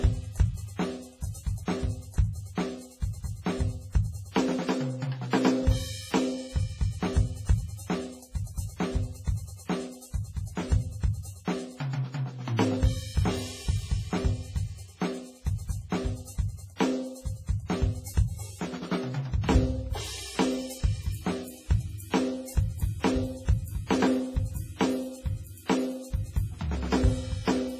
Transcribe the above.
(no speech)